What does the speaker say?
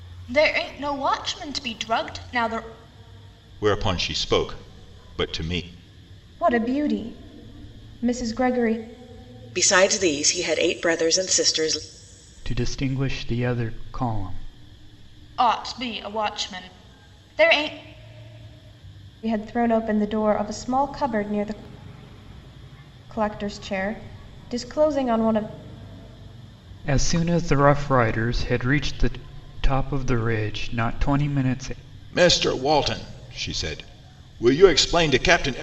There ain't no watchman to be drugged, now there... Whereupon she spoke, but to me. What a beauty. Mrs. Gregory. Besides these, he had 8 brothers and sisters. To distinguish the other column. Ought to be a watchman. There ain't... He had thrown open the door of a small cupboard near the collector's chair, disclosing on one of... As soon as the Rough Riders had reached the top of the ridge, not 20 minutes... Mr. Walton, she said, will you explain to Captain